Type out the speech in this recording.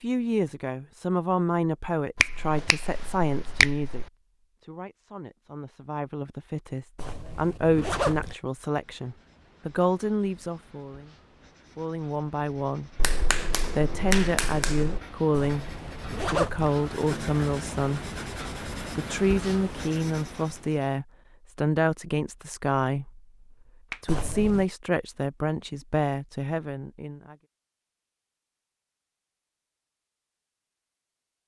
A few years ago, some of our minor poets tried to set science to music, to write sonnets on the survival of the fittest, and odes to natural selection. The golden leaves are falling, falling one by one, their tender adieu calling to the cold autumnal sun. The trees in the keen and frosty air stand out against the sky. 'Twould seem they stretch their branches bare to heaven in agony.